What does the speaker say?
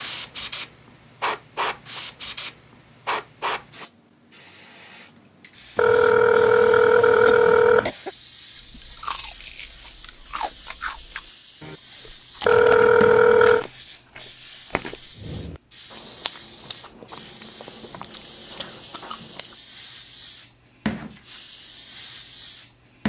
(no speech)